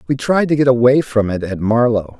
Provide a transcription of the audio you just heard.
We tried to get away from it at Marlow.